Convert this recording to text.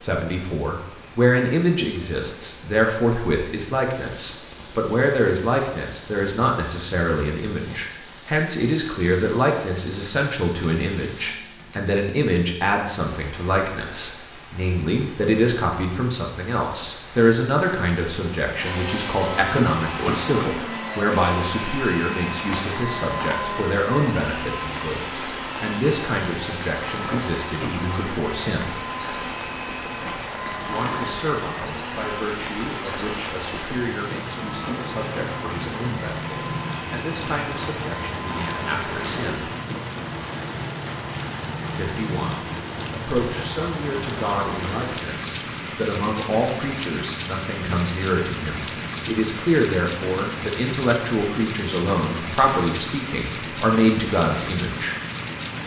74. Where an image exists, there forthwith is likeness; but where there is likeness, there is not necessarily an image. Hence it is clear that likeness is essential to an image, and that an image adds something to likeness, namely, that it is copied from something else. There is another kind of subjection which is called economic or civil, whereby the superior makes use of his subjects for their own benefit and good, and this kind of subjection existed even before sin. One is servile, by virtue of which a superior makes use of a subject for his own benefit, and this kind of subjection began after sin. 51. Approach so near to God in likeness, that among all creatures nothing comes nearer to him. It is clear, therefore, that intellectual creatures alone, properly speaking, are made to God's image.